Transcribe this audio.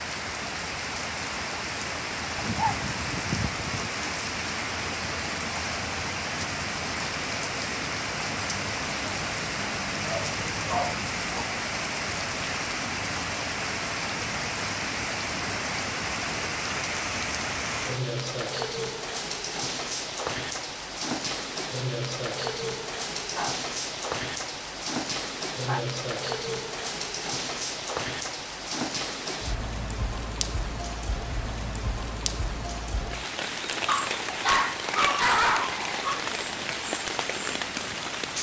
(no speech)